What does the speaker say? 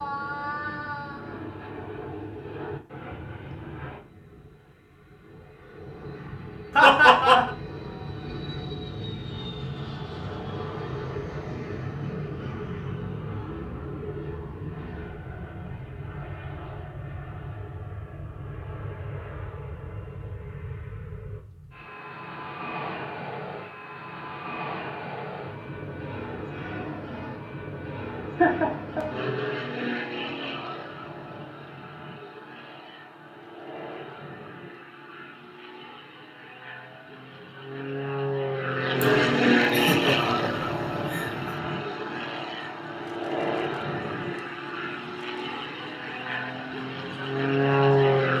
(no speech)